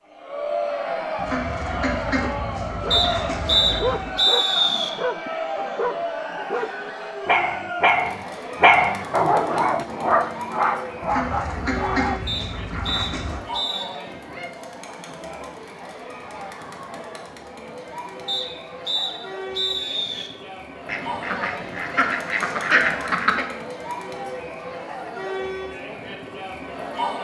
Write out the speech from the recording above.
(no speech)